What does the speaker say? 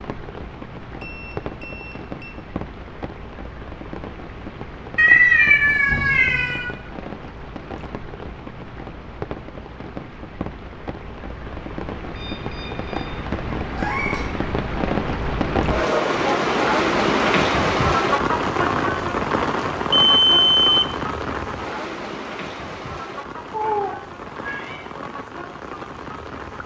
(no speech)